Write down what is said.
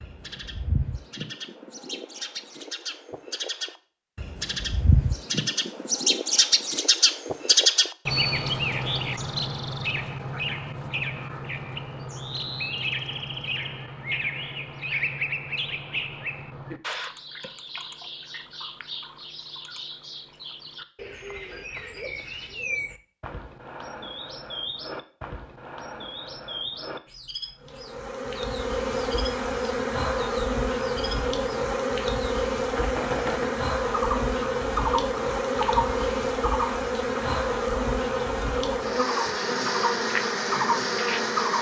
(no speech)